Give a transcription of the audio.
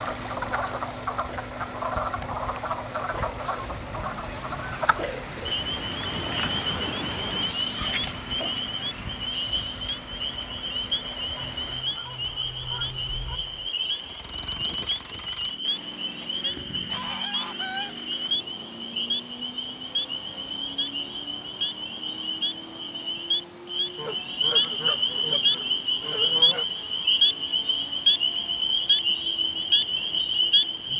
(no speech)